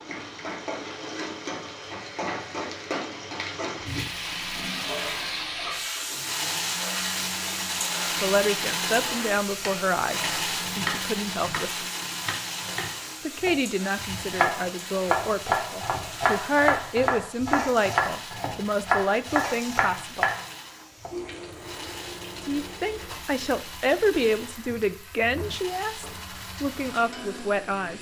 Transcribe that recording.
The letters danced up and down before her eyes, and she couldn't help listening. But Katy did not consider it either dull or painful. To her, it was simply delightful, the most delightful thing possible. "Do you think I shall ever be able to do it again?" she asked, looking up with wet eyes.